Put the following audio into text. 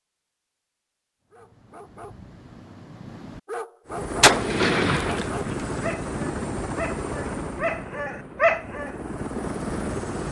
(no speech)